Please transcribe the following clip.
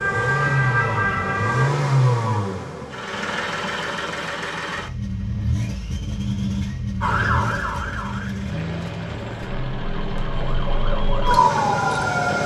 (no speech)